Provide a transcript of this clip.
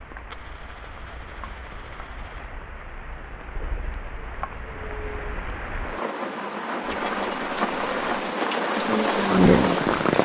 Please wonder.